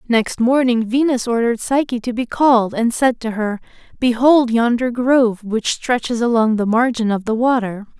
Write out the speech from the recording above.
Next morning Venus ordered Psyche to be called and said to her, "Behold yonder grove which stretches along the margin of the water.